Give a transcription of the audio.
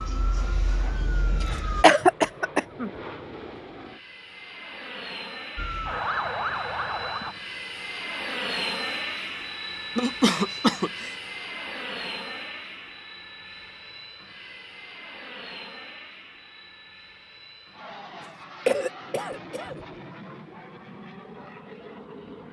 (no speech)